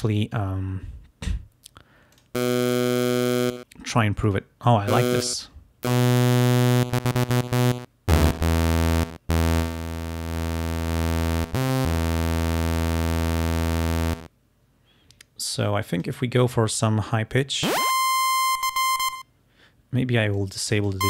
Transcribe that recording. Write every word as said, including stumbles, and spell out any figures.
um, try and prove it. Oh, I like this. So I think if we go for some high pitch, maybe I will disable the